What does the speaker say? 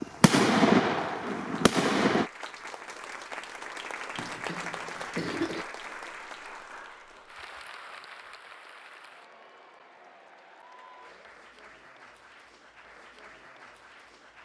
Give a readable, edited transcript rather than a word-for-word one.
(no speech)